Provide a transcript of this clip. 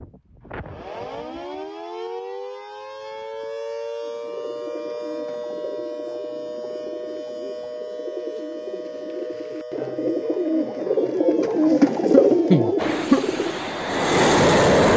(no speech)